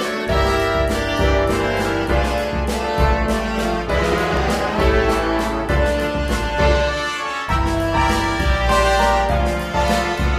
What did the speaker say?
(no speech)